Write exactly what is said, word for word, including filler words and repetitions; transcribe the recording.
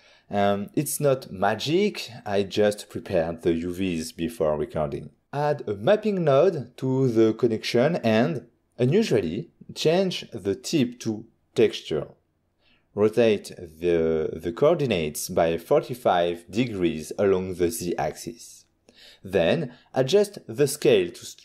Um, it's not magic, I just prepared the U Vs before recording. Add a mapping node to the connection and, unusually, change the tip to texture. Rotate the, the coordinates by forty-five degrees along the z-axis. Then adjust the scale to